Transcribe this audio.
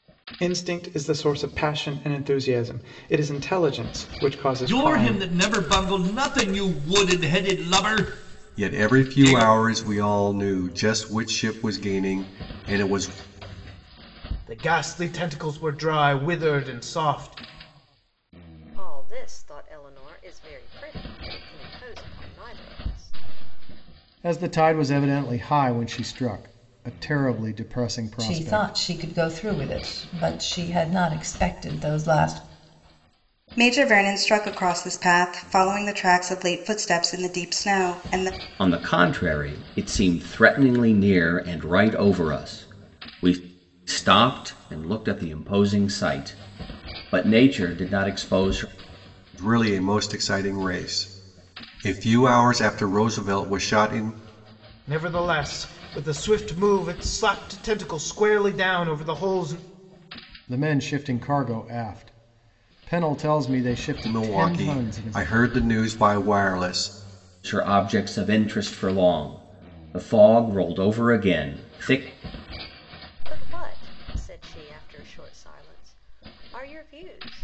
Instinct is the source of passion and enthusiasm. It is intelligence which causes You're crime. Him that never bungled nothing, you wooden-headed lubber! Yet every few hours we all knew just which ship was gaining, and it was... The ghastly tentacles were dry, withered, and soft. All this, thought Eleanor, is very pretty, but it can impose upon neither of us. As the tide was evidently high when she struck, a terribly depressing prospect. She thought she could go through with it, but she had not expected those last... Major Vernon struck across this path, following the tracks of late footsteps in the deep snow, and On the contrary, it seemed threateningly near and right over us. We stopped and looked at the imposing sight, but nature did not expose her. Really a most exciting race. A few hours after Roosevelt was shot in... Nevertheless, with a swift move, it slapped a tentacle squarely down over the holes. The men shifting cargo aft. Pennell tells me they shifted Milwaukee. 10 tons. I heard the news by wireless. Her objects of interest for long. The fog rolled over again, thick. But what, said she after a short silence, are your views?